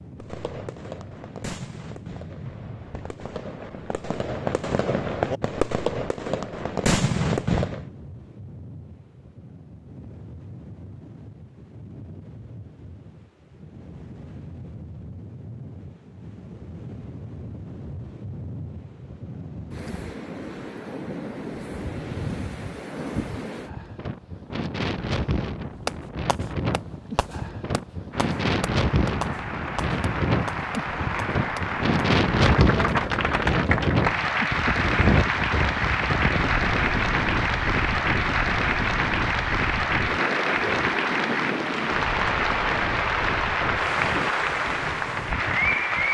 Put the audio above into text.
(no speech)